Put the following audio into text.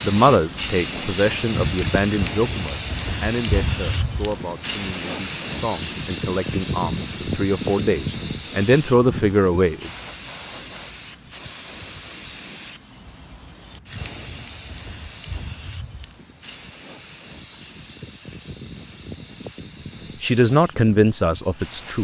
The mothers take possession of the abandoned Zokumot and in their turn go about singing a peaceful song and collecting alms for 3 or 4 days, and then throw the figure away. She does not convince us of its truth.